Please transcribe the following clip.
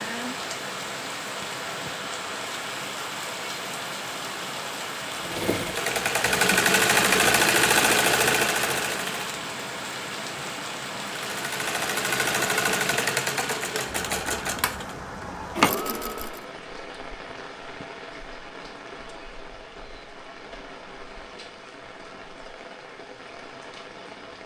(no speech)